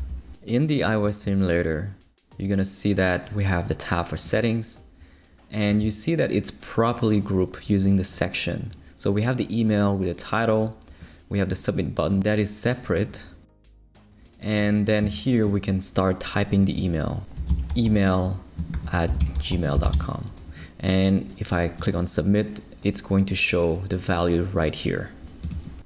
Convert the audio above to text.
In the iOS simulator, you're gonna see that we have the tab for settings, and you see that it's properly grouped using the section. So we have the email with a title, we have the submit button that is separate, and then here we can start typing the email@gmail.com. And if I click on submit, it's going to show the value right here.